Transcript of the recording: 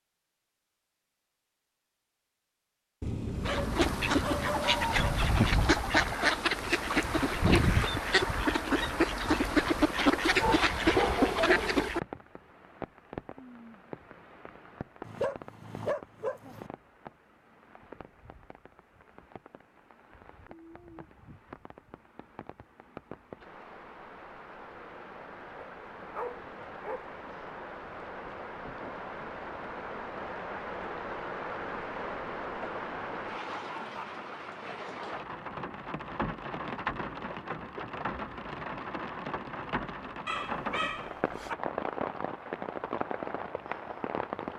(no speech)